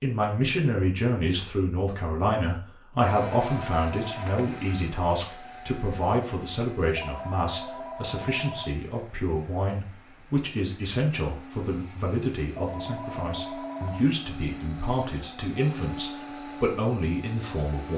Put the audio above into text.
In my missionary journeys through North Carolina, I have often found it no easy task to provide for the celebration of Mass a sufficiency of pure wine, which is essential for the validity of the sacrifice, and used to be imparted to infants, but only in the form of